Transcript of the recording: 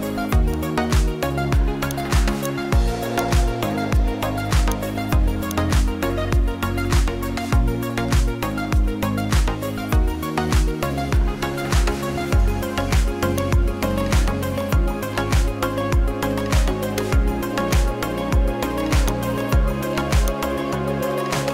(no speech)